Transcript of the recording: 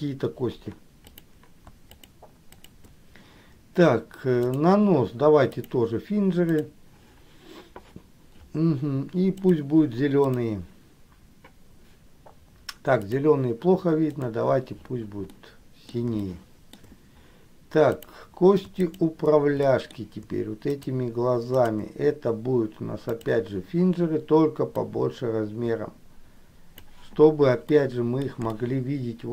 какие-то кости. Так, на нос давайте тоже финджеры. И пусть будут зеленые. Так, зеленые плохо видно, давайте пусть будут синие. Так, кости управляшки теперь, вот этими глазами. Это будут у нас опять же финджеры, только побольше размером. Чтобы опять же мы их могли видеть